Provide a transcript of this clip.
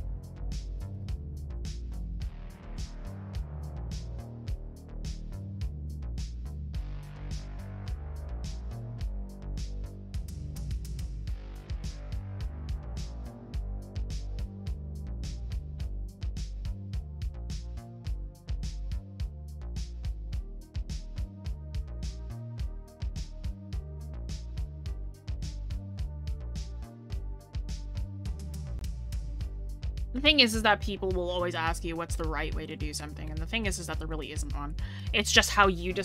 The thing is that people will always ask you what's the right way to do something, and the thing is that there really isn't one. It's just how you decide.